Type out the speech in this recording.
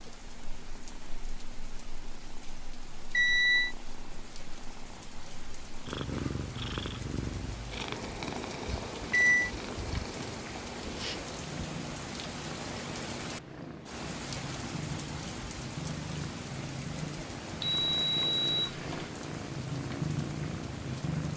(no speech)